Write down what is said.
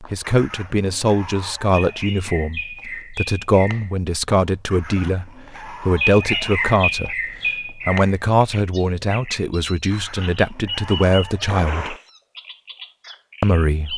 His coat had been a soldier's scarlet uniform that had gone when discarded to a dealer who had dealt it to a carter, and when the carter had worn it out, it was reduced and adapted to the wear of the child. Amory